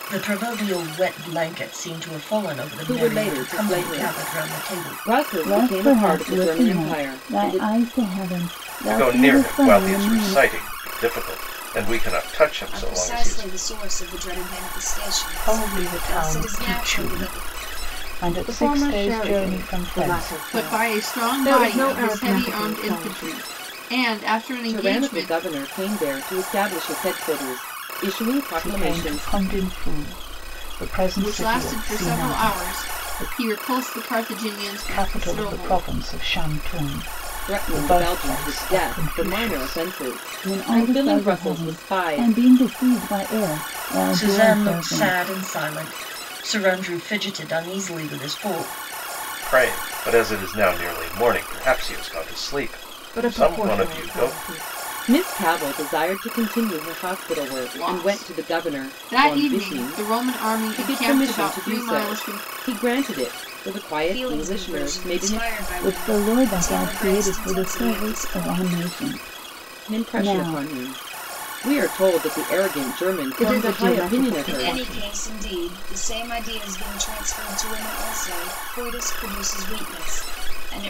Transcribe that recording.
The proverbial wet blanket seemed to have fallen over the merry, crumbling cabin round the table. Rockford became a part of the German Empire. Thy eyes to heaven. To go near him while he is reciting is difficult, and we cannot touch him so long as he is... Precisely the source of the dreaded manifestations. Probably the town of Kichu. And at 6 days' journey from thence. But by a strong body of his heavy armed infantry, and after an engagement... The governor came there to establish his headquarters, issuing proclamations. Which lasted for several hours. He repulsed the Carthaginians from capital of the province of Shantung, threatening the Belgians with death for minor offences, and filling Brussels with spies, and being besieged by air. Suzanne looked sad and silent. Sir Andrew fidgeted uneasily with his fork. Pray, but as it is now nearly morning, perhaps he has gone to sleep. But some one of you go. Miss Cavell desired to continue her hospital work and went to the governor. That evening, the Roman army encamped about 3 miles from... He granted it, with a quiet English nurse made in which the Lord thy God created for the service of all nations. An impression upon him. We are told that the arrogant German formed a high opinion of her. In any case, indeed, the same idea is being transferred to women also. Coitus produces weakness, and it